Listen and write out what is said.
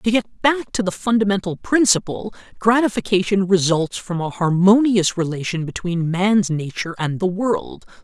To get back to the fundamental principle, gratification results from a harmonious relation between man's nature and the world,